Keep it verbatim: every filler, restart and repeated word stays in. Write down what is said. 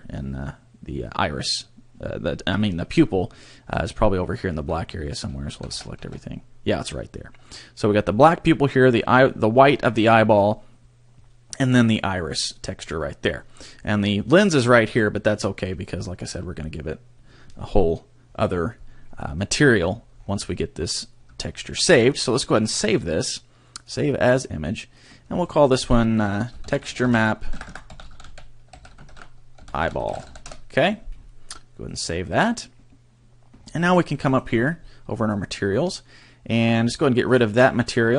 and uh, the uh, iris. Uh, that I mean, the pupil uh, is probably over here in the black area somewhere. So let's select everything. Yeah, it's right there. So we got the black pupil here, the eye, the white of the eyeball, and then the iris texture right there. And the lens is right here, but that's okay because, like I said, we're going to give it a whole other uh, material once we get this texture saved. So let's go ahead and save this. Save as image. And we'll call this one uh, texture map eyeball. Okay? Go ahead and save that. And now we can come up here over in our materials and just go ahead and get rid of that material.